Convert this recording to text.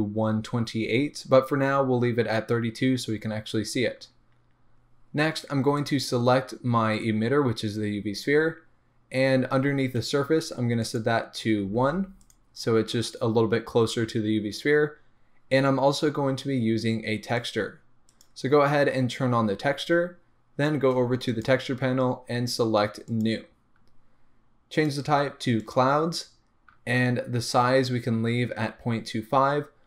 128, but for now we'll leave it at 32 so we can actually see it. Next, I'm going to select my emitter, which is the UV sphere, and underneath the surface I'm going to set that to 1, so it's just a little bit closer to the UV sphere. And I'm also going to be using a texture. So go ahead and turn on the texture, then go over to the texture panel and select new. Change the type to clouds, and the size we can leave at 0.25.